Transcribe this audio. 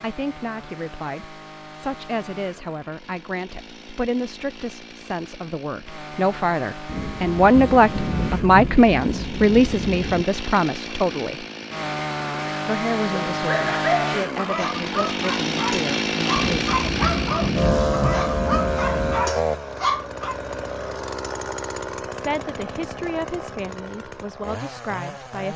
"I think not," he replied. "Such as it is, however, I grant it, but in the strictest sense of the word, no farther, and one neglect of my commands releases me from this promise totally." Her hair was in disorder. She had evidently just risen the fear in her face. Said that the history of his family was well described by a